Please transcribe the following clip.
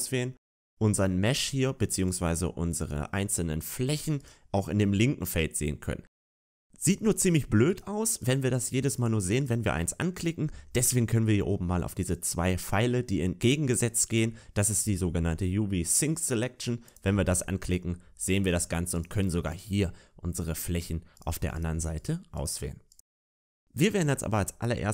auswählen, unseren Mesh hier bzw. unsere einzelnen Flächen auch in dem linken Feld sehen können. Sieht nur ziemlich blöd aus, wenn wir das jedes Mal nur sehen, wenn wir eins anklicken. Deswegen können wir hier oben mal auf diese 2 Pfeile, die entgegengesetzt gehen. Das ist die sogenannte UV Sync Selection. Wenn wir das anklicken, sehen wir das Ganze und können sogar hier unsere Flächen auf der anderen Seite auswählen. Wir werden jetzt aber als allererstes